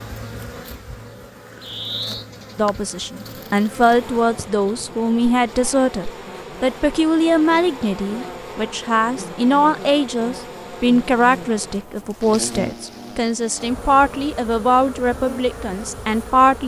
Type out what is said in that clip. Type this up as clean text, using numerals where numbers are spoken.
the opposition, and felt towards those whom he had deserted that peculiar malignity which has in all ages been characteristic of apostates, consisting partly of avowed republicans and partly